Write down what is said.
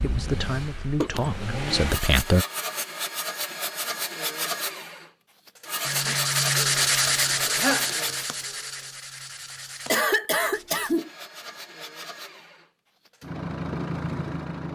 It was the time of the new tongue, said the panther.